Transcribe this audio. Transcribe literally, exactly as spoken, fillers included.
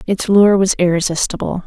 Its lure was irresistible.